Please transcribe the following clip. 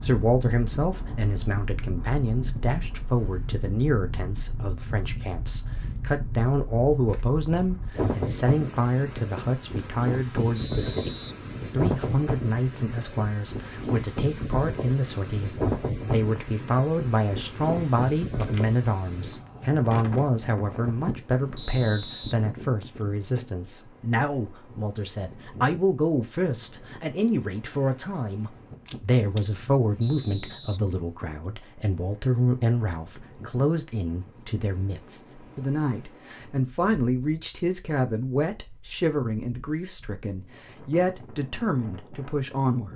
Sir Walter himself and his mounted companions dashed forward to the nearer tents of the French camps, cut down all who opposed them, and setting fire to the huts retired towards the city. 300 knights and esquires were to take part in the sortie. They were to be followed by a strong body of men-at-arms. Hennebon was, however, much better prepared than at first for resistance. "Now," Walter said, "I will go first, at any rate for a time." There was a forward movement of the little crowd, and Walter and Ralph closed in to their midst. The night, and finally reached his cabin, wet, shivering, and grief-stricken, yet determined to push onward.